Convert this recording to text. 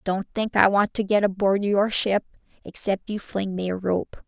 Don't think I want to get aboard your ship, except you fling me a rope.